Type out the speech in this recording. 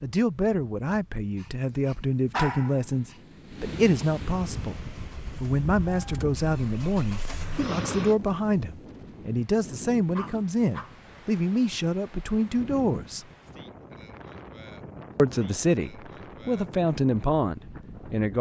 A deal better would I pay you to have the opportunity of taking lessons, but it is not possible, for when my master goes out in the morning he locks the door behind him, and he does the same when he comes in, leaving me shut up between two doors." The outskirts of the city, with a fountain and pond, in a